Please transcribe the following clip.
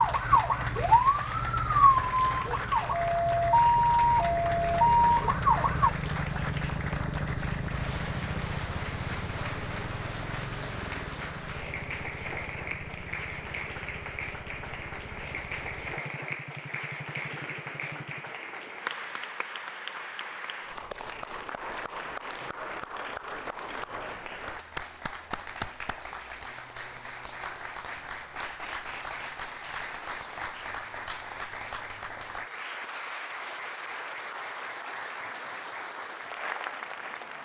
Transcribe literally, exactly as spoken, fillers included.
(no speech)